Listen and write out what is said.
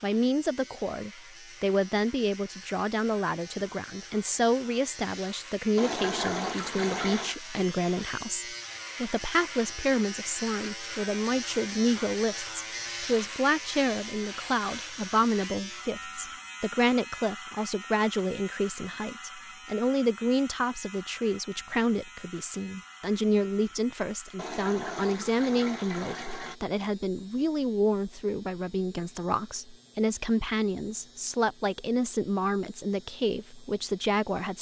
By means of the cord, they would then be able to draw down the ladder to the ground and so re-establish the communication between the beach and Granite House. With the pathless pyramids of slime, where the mitred Negro lifts, to his black cherub in the cloud, abominable gifts, the granite cliff also gradually increased in height, and only the green tops of the trees which crowned it could be seen. The engineer leaped in first and found, on examining the rope, that it had been really worn through by rubbing against the rocks, and his companions slept like innocent marmots in the cave which the jaguar had